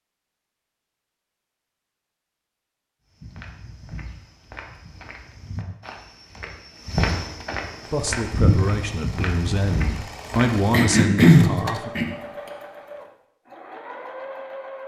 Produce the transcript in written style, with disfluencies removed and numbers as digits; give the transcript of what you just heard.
Bustle preparation at Bloom's End. I'd want to send the car.